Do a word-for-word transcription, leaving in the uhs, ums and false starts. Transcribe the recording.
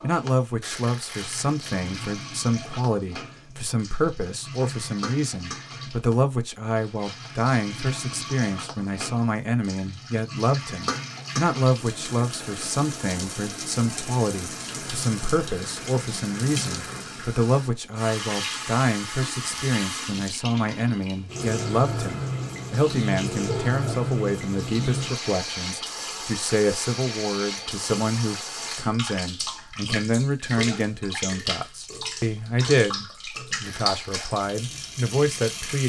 and not love which loves for something, for some quality, for some purpose, or for some reason, but the love which I, while dying, first experienced when I saw my enemy and yet loved him. And not love which loves for something, for some quality, for some purpose, or for some reason, but the love which I, while dying, first experienced when I saw my enemy and yet loved him. A healthy man can tear himself away from the deepest reflections to say a civil word to someone who comes in, and can then return again to his own thoughts. I did, Natasha replied, in a voice that pleaded.